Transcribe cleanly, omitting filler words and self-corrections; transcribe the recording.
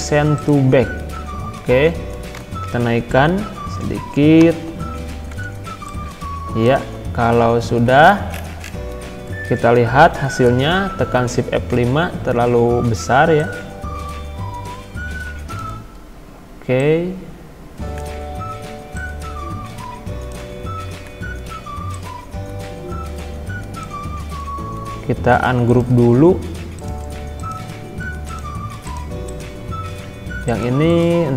send to back. Oke, kita naikkan sedikit. Ya, kalau sudah, kita lihat hasilnya, tekan Shift F5, terlalu besar ya. Oke. Kita ungroup dulu. Yang ini